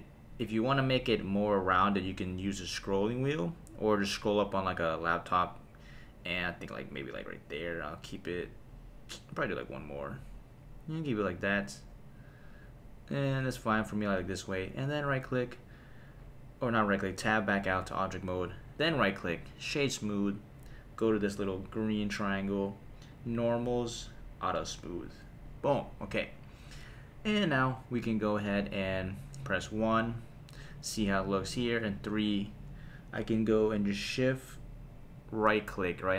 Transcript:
if you want to make it more rounded, you can use a scrolling wheel or just scroll up on like a laptop, and I think like maybe like right there. I'll keep it, I'll probably do like one more. You can keep it like that, and that's fine for me, like this way. And then right click, or not right click, tab back out to object mode, then right click, shade smooth, go to this little green triangle, normals, auto smooth, boom. Okay, and now we can go ahead and press 1, see how it looks here, and 3, I can go and just shift right click, right?